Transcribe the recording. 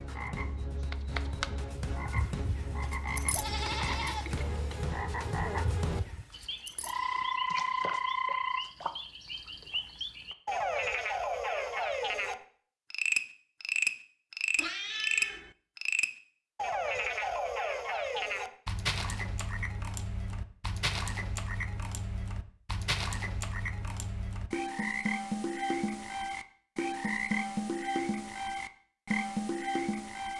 (no speech)